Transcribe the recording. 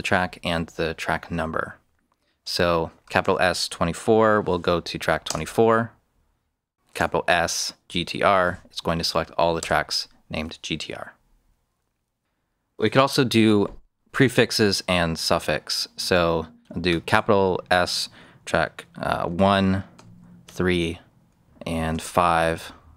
the track and the track number. So capital S 24 will go to track 24. Capital S GTR is going to select all the tracks named GTR. We could also do prefixes and suffix. So I'll do capital S track 1, 3, and 5